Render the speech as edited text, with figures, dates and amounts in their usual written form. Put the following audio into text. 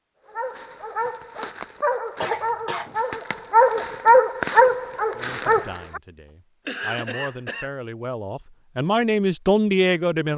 Dying today. I am more than fairly well off, and my name is Don Diego de